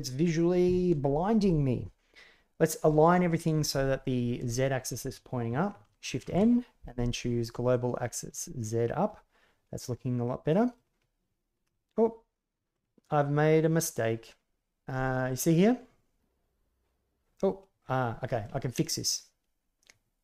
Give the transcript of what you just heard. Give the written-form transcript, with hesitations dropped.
It's visually blinding me. Let's align everything so that the Z axis is pointing up. Shift N and then choose global axis Z up. That's looking a lot better. Oh, I've made a mistake. You see here? Oh, okay, I can fix this.